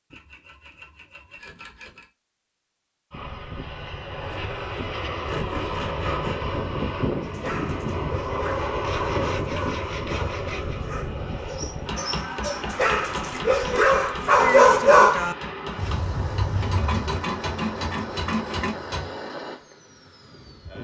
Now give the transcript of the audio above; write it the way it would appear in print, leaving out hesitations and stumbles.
(no speech)